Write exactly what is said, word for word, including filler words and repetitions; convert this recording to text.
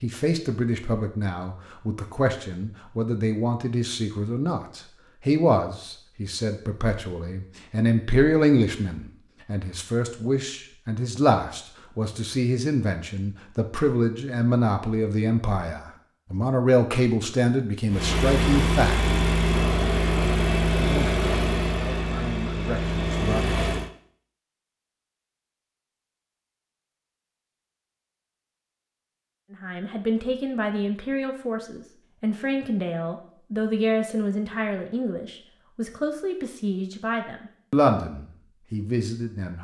He faced the British public now with the question whether they wanted his secret or not. He was, he said perpetually, an imperial Englishman, and his first wish and his last was to see his invention the privilege and monopoly of the empire. The monorail cable standard became a striking fact. Had been taken by the imperial forces, and Frankendale, though the garrison was entirely English, was closely besieged by them. London. He visited and